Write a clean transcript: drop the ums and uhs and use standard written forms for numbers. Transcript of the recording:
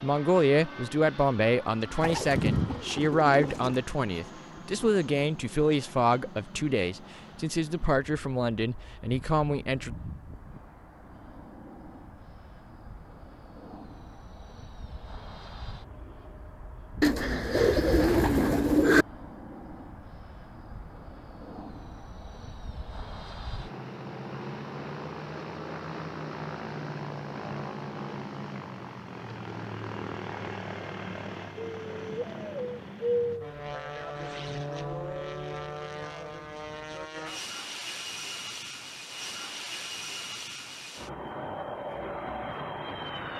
Mongolia was due at Bombay on the 22nd. She arrived on the 20th. This was a gain to Phileas Fogg of 2 days since his departure from London, and he calmly entered